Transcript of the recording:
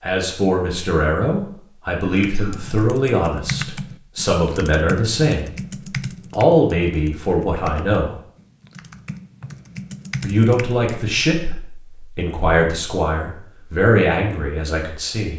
As for Mr. Arrow, I believed him thoroughly honest. Some of the men are the same. All may be, for what I know. You don't like the ship? Inquired the squire, very angry, as I could see.